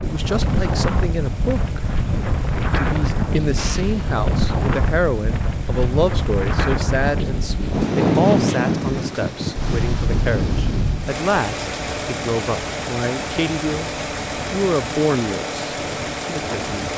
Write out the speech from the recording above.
It was just like something in a book. To be in the same house with the heroine of a love story so sad and sweet. They all sat on the steps waiting for the carriage. At last it drove up. "Why, Katy dear, you are a born nurse. Look at you.